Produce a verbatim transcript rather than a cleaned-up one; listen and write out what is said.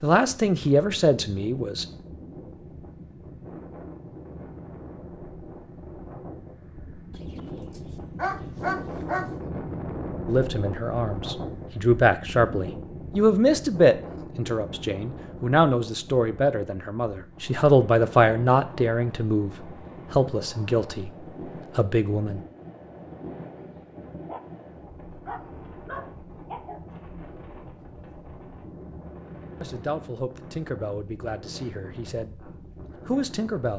The last thing he ever said to me was, lift him in her arms. He drew back sharply. "You have missed a bit," interrupts Jane, who now knows the story better than her mother. She huddled by the fire, not daring to move, helpless and guilty. A big woman. There's a doubtful hope that Tinkerbell would be glad to see her. He said, "Who is Tinkerbell?"